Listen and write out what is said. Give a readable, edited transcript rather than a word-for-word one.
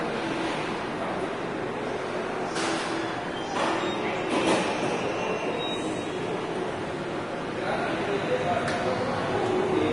(no speech)